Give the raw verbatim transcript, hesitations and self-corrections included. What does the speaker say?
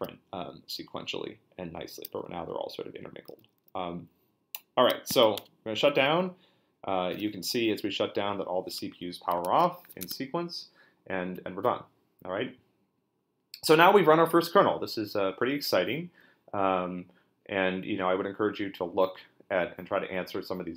print um, sequentially and nicely, but now they're all sort of intermingled. Um, all right, so we're going to shut down. Uh, you can see as we shut down that all the C P Us power off in sequence, and, and we're done. All right. So now we've run our first kernel. This is uh, pretty exciting, um, and you know I would encourage you to look at and try to answer some of these